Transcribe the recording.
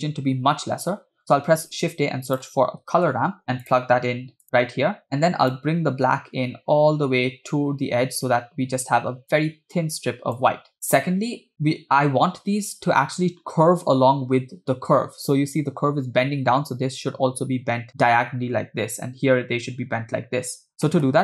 to be much lesser. So I'll press Shift A and search for a color ramp and plug that in right here. And then I'll bring the black in all the way to the edge so that we just have a very thin strip of white. Secondly, I want these to actually curve along with the curve. So you see the curve is bending down. So this should also be bent diagonally like this. And here they should be bent like this. So to do that,